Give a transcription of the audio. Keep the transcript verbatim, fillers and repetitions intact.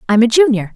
I'm a junior.